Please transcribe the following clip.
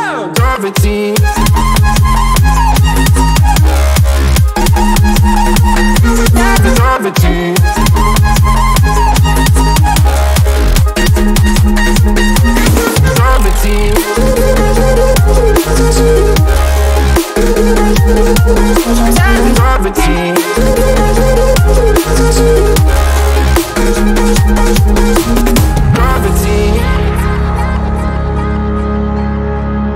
Gravity. Gravity.